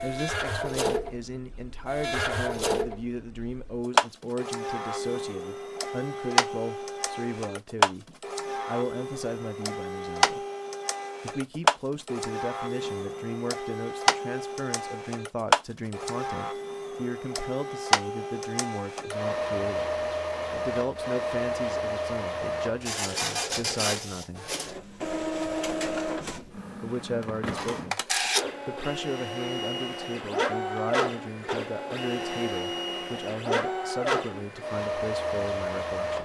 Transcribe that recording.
as this explanation is in entire disagreement with the view that the dream owes its origin to dissociated, uncritical cerebral activity. I will emphasize my view by an example. If we keep closely to the definition that dream work denotes the transference of dream thoughts to dream content, we are compelled to say that the dream work is not creative. It develops no fancies of its own, it judges nothing, decides nothing, of which I have already spoken. The pressure of a hand under the table gave rise in the dream to the under the table, which I had subsequently to find a place for in my recollection.